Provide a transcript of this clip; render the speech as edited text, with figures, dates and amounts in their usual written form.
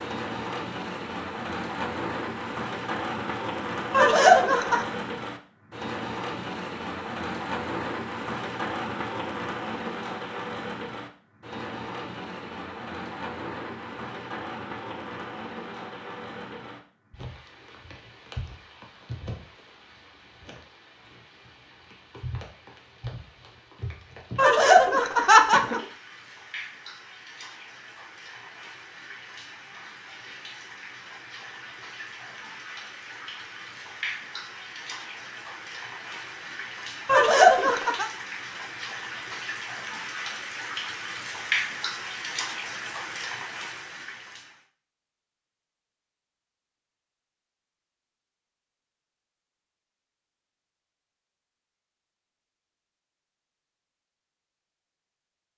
(no speech)